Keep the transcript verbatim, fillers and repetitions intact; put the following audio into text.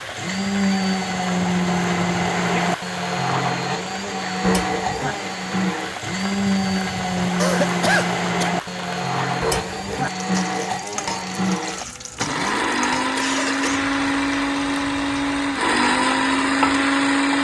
(no speech)